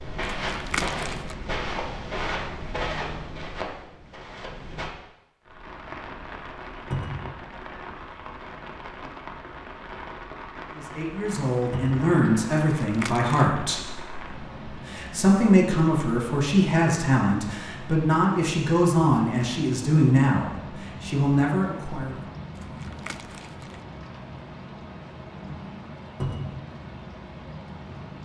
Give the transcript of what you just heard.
He's 8 years old and learns everything by heart. Something may come of her, for she has talent, but not if she goes on as she is doing now. She will never acquire.